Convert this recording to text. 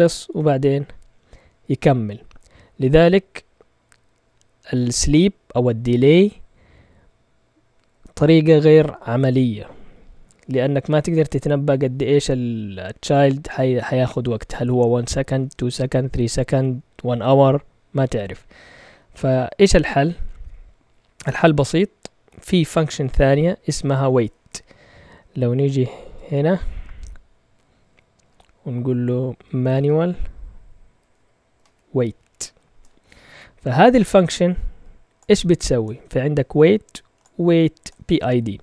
وبعدين يكمل. لذلك السليب أو الديلي طريقة غير عملية، لأنك ما تقدر تتنبأ قد إيش التشايلد حياخد وقت، هل هو 1 second 2 second 3 second 1 hour، ما تعرف. فإيش الحل؟ الحل بسيط، في فانكشن ثانية اسمها wait. لو نيجي هنا ونقول له manual wait، فهذه الفانكشن إيش بتسوي؟ فعندك wait PID.